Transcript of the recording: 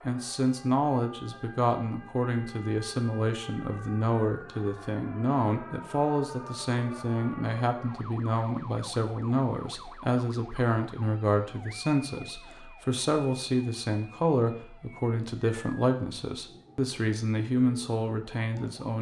And since knowledge is begotten according to the assimilation of the knower to the thing known, it follows that the same thing may happen to be known by several knowers, as is apparent in regard to the senses, for several see the same color according to different likenesses. For this reason, the human soul retains its own